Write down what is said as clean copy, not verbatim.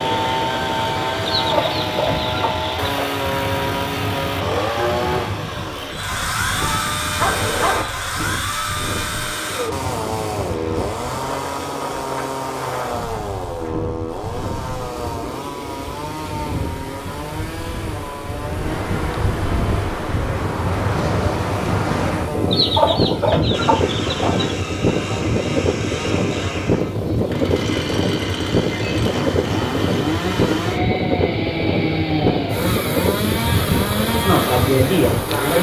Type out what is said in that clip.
Jadi ya,